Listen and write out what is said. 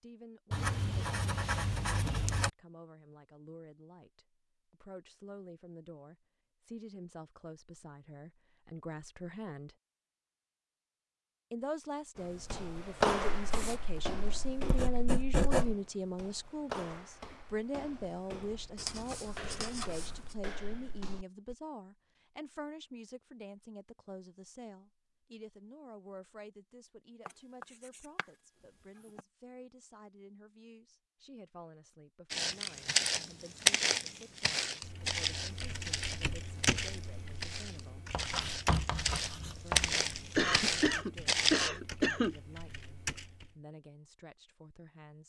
Stephen had come over him like a lurid light, approached slowly from the door, seated himself close beside her, and grasped her hand. In those last days, too, before the Easter vacation, there seemed to be an unusual unity among the schoolgirls. Brenda and Belle wished a small orchestra engaged to play during the evening of the bazaar, and furnish music for dancing at the close of the sale. Edith and Nora were afraid that this would eat up too much of their profits, but Brenda was very decided in her views. She had fallen asleep before 9 and had been sleeping for 6 hours before the consciousness of the midst of daybreak was discernible. Of lightning, and then again stretched forth her hands